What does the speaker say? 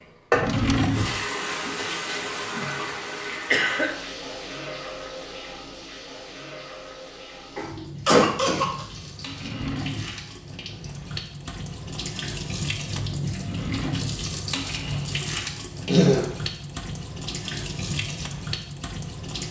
(no speech)